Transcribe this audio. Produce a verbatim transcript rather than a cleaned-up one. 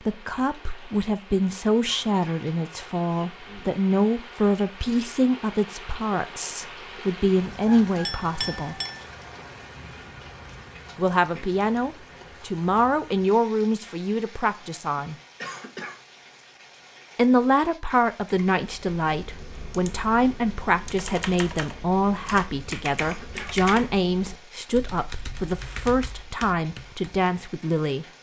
The cup would have been so shattered in its fall that no further piecing of its parts would be in any way possible. We'll have a piano tomorrow in your rooms for you to practice on. In the latter part of the night's delight, when time and practice had made them all happy together, John Eames stood up for the first time to dance with Lily.